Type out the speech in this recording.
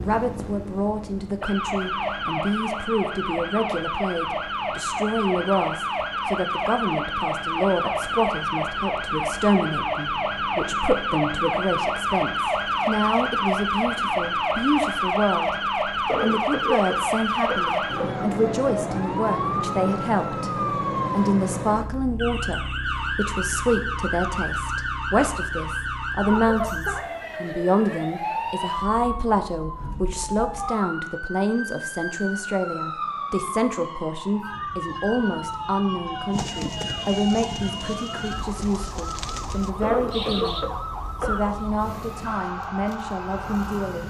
Rabbits were brought into the country, and these proved to be a regular plague, destroying the grass, so that the government passed a law that squatters must help to exterminate them, which put them to a great expense. Now it was a beautiful, beautiful world, and the good birds sang happily and rejoiced in the work which they had helped, and in the sparkling water, which was sweet to their taste. West of this are the mountains, and beyond them is a high plateau which slopes down to the plains of Central Australia. This central portion is an almost unknown country. I will make these pretty creatures useful from the very beginning, so that in after time men shall love them dearly.